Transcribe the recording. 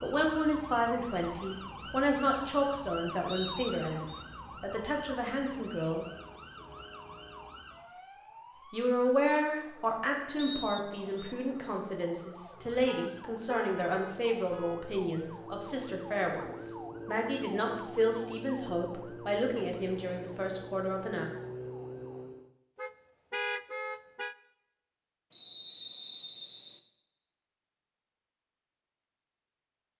But when one is 5 and 20, one has not chalk stones at one's finger ends. At the touch of a handsome girl, you are aware or apt to impart these imprudent confidences to ladies concerning their unfavourable opinion of sister fair ones. Maggie did not fulfil Stephen's hope by looking at him during the first quarter of an hour.